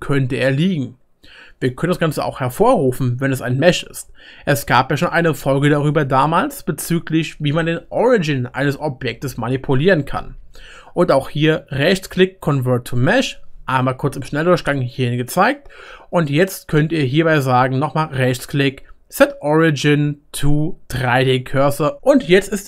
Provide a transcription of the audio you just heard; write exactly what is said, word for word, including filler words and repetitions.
könnte er liegen? Wir können das Ganze auch hervorrufen, wenn es ein Mesh ist. Es gab ja schon eine Folge darüber damals, bezüglich wie man den Origin eines Objektes manipulieren kann. Und auch hier Rechtsklick Convert to Mesh, einmal kurz im Schnelldurchgang hierhin gezeigt. Und jetzt könnt ihr hierbei sagen, nochmal Rechtsklick Set Origin to drei D Cursor. Und jetzt ist